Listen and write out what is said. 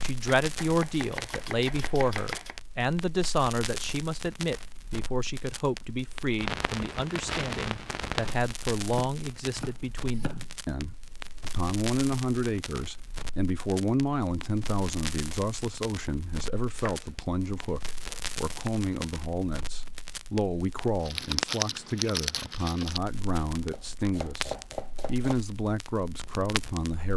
She dreaded the ordeal that lay before her, and the dishonor that she must admit before she could hope to be freed from the understanding that had for long existed between them. Upon 1 in 100 acres, and before 1 mile in 10,000 of the exhaustless ocean has ever felt the plunge of hook, or combing of the haul nets, lo, we crawl in flocks together upon the hot ground that stings us, even as the black grubs crowd upon the hair